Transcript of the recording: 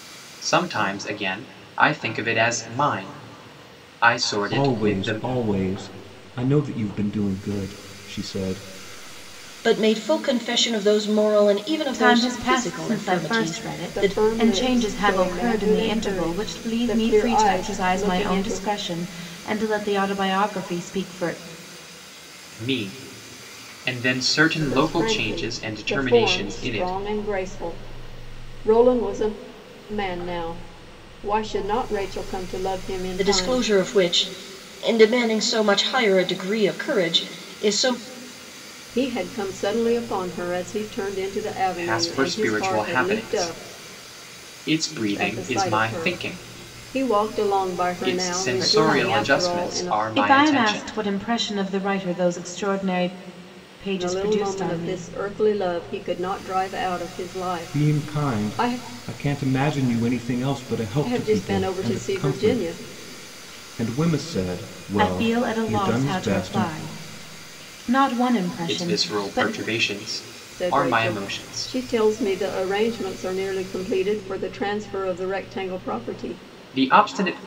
Sometimes, again, I think of it as mine. I sort it with the... Always. I know that you've been doing good, she said. But made full confession of those moral and even of those physical infirmities. Time has passed since I first read it, and changes have occurred in the interval which leave me free to exercise my own discretion and to let the autobiography speak for me. And then certain local changes and determinations in it. Strong and graceful. Roland was a man now. Why should not Rachel come to love him in the disclosure of which, in demanding so much higher a degree of courage, is so... He had come suddenly upon her as he turned into the avenue, as for spiritual happenings. Its breathing is my thinking. He walked along by her its now. Its sensorial adjustments are my attention. If I am asked what impression of the writer those extraordinary pages produced on me, this earthly love he could not drive out of his life. Being kind. I can't imagine you anything else but a help to people. I have just been over to see Virginia. And Wemyss said, well, I feel at a loss how to reply. Not one impression. Its visceral perturbations are my emotions. She tells me the arrangements are nearly completed for the transfer of the rectangle property. The obstinate